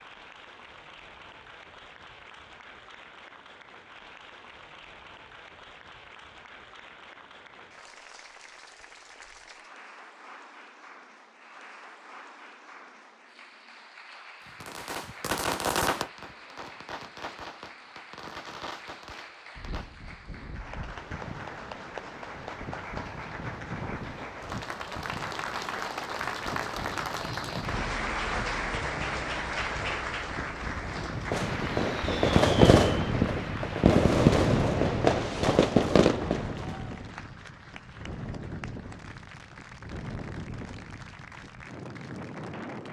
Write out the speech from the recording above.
(no speech)